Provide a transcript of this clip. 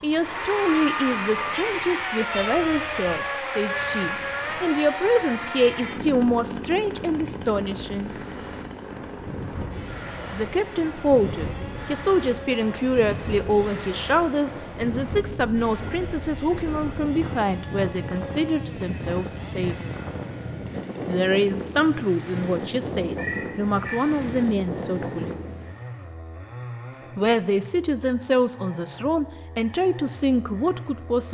Your story is The Strangest We Have Ever Heard, said she, and your presence here is still more strange and astonishing. The captain halted, his soldiers peering curiously over his shoulders, and the 6 sub-nosed princesses looking on from behind, where they considered themselves safe. "There is some truth in what she says," remarked one of the men thoughtfully. Where they seated themselves on the throne and tried to think what could possibly